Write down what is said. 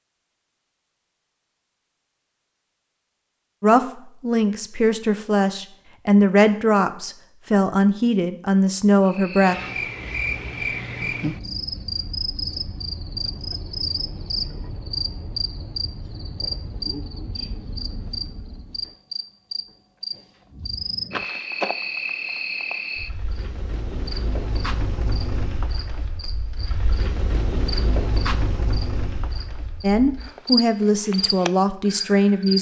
Rough links pierced her flesh, and the red drops fell unheeded on the snow of her breath. Men who have listened to a lofty strain of music